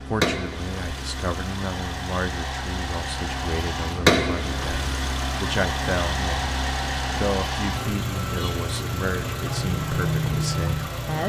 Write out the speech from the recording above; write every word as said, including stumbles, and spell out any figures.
Fortunately, I discovered another larger tree well situated a little further down, which I fell in. Though a few feet into it was submerged, it seemed perfectly safe.